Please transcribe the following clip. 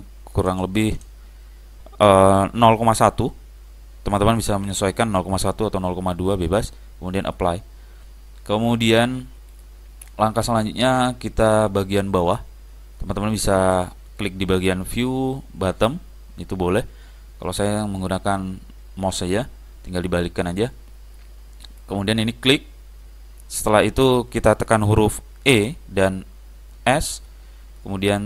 kurang lebih 0,1. Teman-teman bisa menyesuaikan 0,1 atau 0,2 bebas, kemudian apply. Kemudian langkah selanjutnya kita bagian bawah. Teman-teman bisa klik di bagian view bottom, itu boleh. Kalau saya menggunakan mouse saja, tinggal dibalikkan aja. Kemudian ini klik. Setelah itu kita tekan huruf E dan S, kemudian